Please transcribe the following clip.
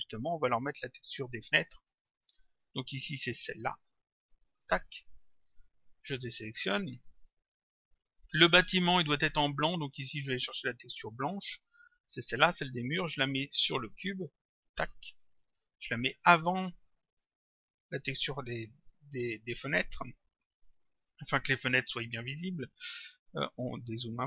justement, on va leur mettre la texture des fenêtres. Donc ici, c'est celle-là. Tac. Je désélectionne. Le bâtiment, il doit être en blanc. Donc ici, je vais aller chercher la texture blanche. C'est celle-là, celle des murs. Je la mets sur le cube. Tac. Je la mets avant la texture des fenêtres. Afin que les fenêtres soient bien visibles. On dézoome un